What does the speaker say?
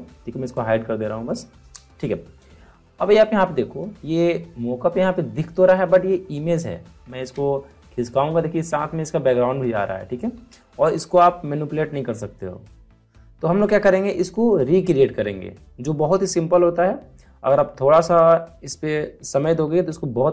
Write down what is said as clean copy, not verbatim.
ठीक है, मैं इसको हाइड कर दे रहा हूँ बस। ठीक है, अब आप यहाँ पे देखो ये मॉकअप यहाँ पे दिख तो रहा है बट ये इमेज है। मैं इसको खिसकाऊंगा, देखिए साथ में इसका बैकग्राउंड भी आ रहा है। ठीक है, और इसको आप मैनिपुलेट नहीं कर सकते हो। तो हम लोग क्या करेंगे, इसको रिक्रिएट करेंगे, जो बहुत ही सिंपल होता है। अगर आप थोड़ा सा इस पर समय दोगे तो इसको बहुत